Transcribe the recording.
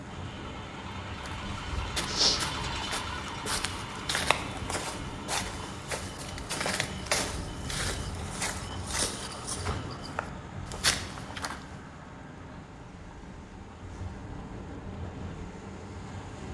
(no speech)